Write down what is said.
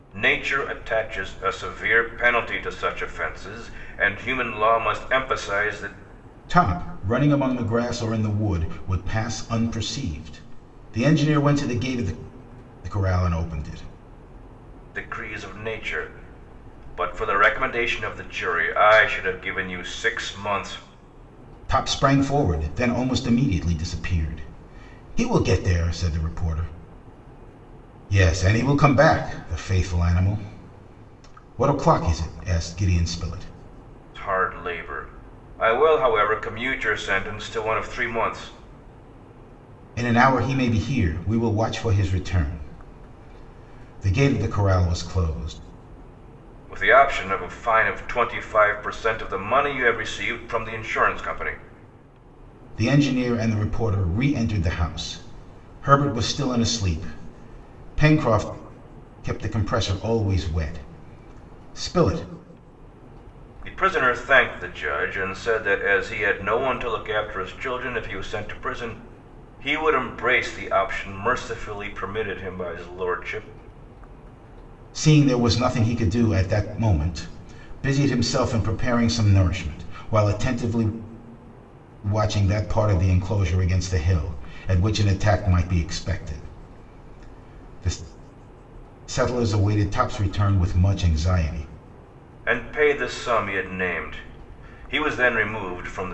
Nature attaches a severe penalty to such offenses, and human law must emphasize that Top, running among the grass or in the wood, would pass unperceived. The engineer went to the gate of the corral and opened it. Decrees of nature. But for the recommendation of the jury, I should have given you 6 months. Top sprang forward, then almost immediately disappeared. He will get there, said the reporter. Yes, and he will come back, the faithful animal. What o'clock is it? Asked Gideon Spilett. It's hard labor. I will, however, commute your sentence to one of 3 months. In an hour he may be here. We will watch for his return. The gate of the corral was closed. With the option of a fine of 25% of the money you have received from the insurance company. The engineer and the reporter re-entered the house. Herbert was still in a sleep. Pencroft kept the compressor always wet. Spilett. The prisoner thanked the judge and said that as he had no one to look after his children if he was sent to prison, he would embrace the option mercifully permitted him by his lordship. Seeing there was nothing he could do at that moment, busied himself in preparing some nourishment, while attentively watching that part of the enclosure against the hill, at which an attack might be expected. The settlers awaited Top's return with much anxiety. And paid the sum he had named. He was then removed from the